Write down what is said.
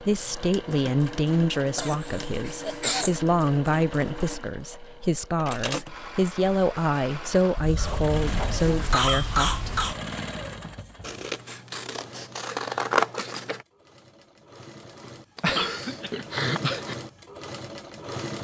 This stately and dangerous walk of his long, vibrant whiskers, his scars, his yellow eye, so ice-cold, so fire-hot.